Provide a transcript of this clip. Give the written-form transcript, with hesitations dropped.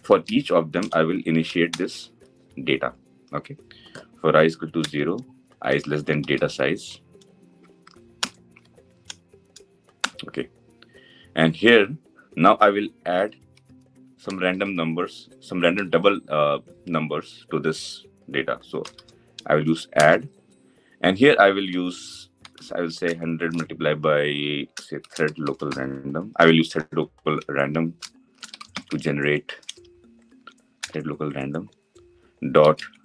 For each of them, I will initiate this data. Okay. For I is equal to 0, I is less than data size. Okay. And here, now I will add some random numbers, some random double numbers to this data. So I will use add, and here I will say 100 multiplied by, say, thread local random. I will use thread local random to generate thread local random dot